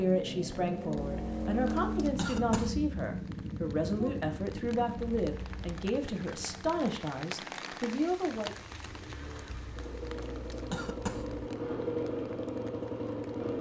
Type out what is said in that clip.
She sprang forward, and her confidence did not deceive her. Her resolute effort threw back the lid, and gave to her astonished eyes the view of a white...